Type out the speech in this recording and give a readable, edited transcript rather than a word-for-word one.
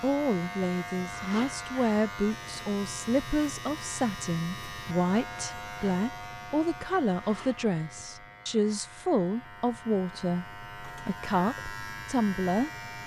All ladies must wear boots or slippers of satin, white, black, or the colour of the dress. Dishes full of water, a cup, tumbler,